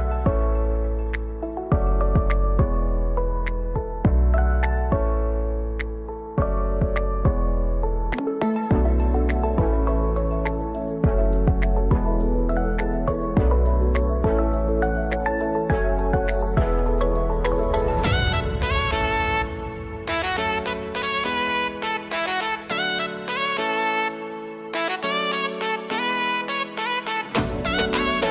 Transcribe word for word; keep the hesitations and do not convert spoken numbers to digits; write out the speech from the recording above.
(no speech)